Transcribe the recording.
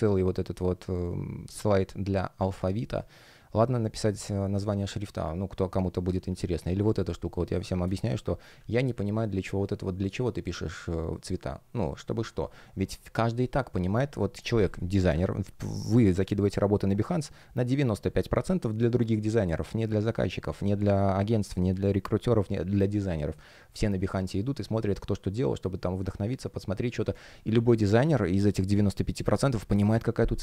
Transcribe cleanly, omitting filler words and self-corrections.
целый вот этот вот слайд для алфавита. Ладно написать название шрифта, ну, кому-то будет интересно. Или вот эта штука, вот я всем объясняю, что я не понимаю, для чего вот это вот, для чего ты пишешь цвета. Ну, чтобы что. Ведь каждый и так понимает, вот человек, дизайнер, вы закидываете работы на Behance на 95% для других дизайнеров, не для заказчиков, не для агентств, не для рекрутеров, не для дизайнеров. Все на Behance идут и смотрят, кто что делал, чтобы там вдохновиться, посмотреть что-то. И любой дизайнер из этих 95% понимает, какая тут